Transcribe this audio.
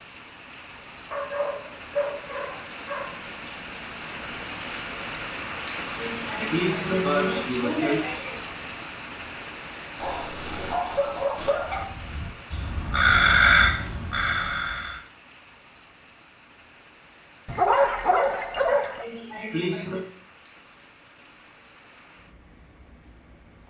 Please prepare yourself. Please.